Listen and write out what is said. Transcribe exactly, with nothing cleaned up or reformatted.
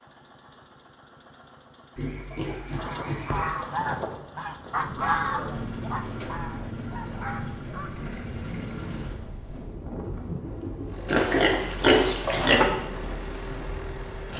(no speech)